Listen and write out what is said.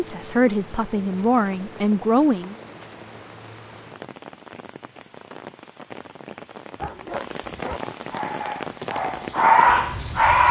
princess heard his puffing and roaring and growing.